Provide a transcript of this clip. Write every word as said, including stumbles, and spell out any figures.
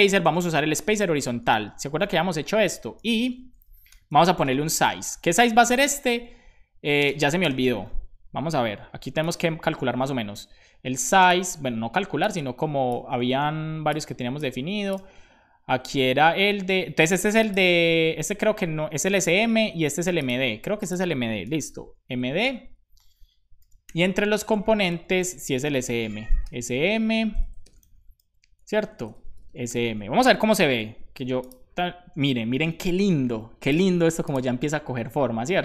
spacer, vamos a usar el spacer horizontal. ¿Se acuerda que habíamos hecho esto? Y vamos a ponerle un size. ¿Qué size va a ser este? Eh, ya se me olvidó. Vamos a ver. Aquí tenemos que calcular más o menos. El size, bueno, no calcular, sino como habían varios que teníamos definido. Aquí era el de... Entonces este es el de... Este creo que no... Es el S M y este es el M D. Creo que este es el M D. Listo. M D. Y entre los componentes, sí es el S M. S M. ¿Cierto? S M. Vamos a ver cómo se ve. Que yo... Miren, miren qué lindo. Qué lindo esto como ya empieza a coger forma, ¿cierto?